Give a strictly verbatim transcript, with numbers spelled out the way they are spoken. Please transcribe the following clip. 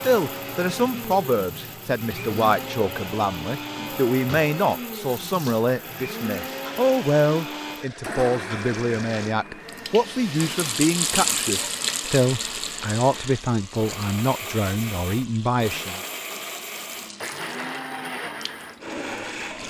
Still, there are some proverbs, said Mister Whitechoker blandly, that we may not so summarily dismiss. Oh well, interposed the bibliomaniac, what's the use of being captured? Still, I ought to be thankful I'm not drowned or eaten by a shark.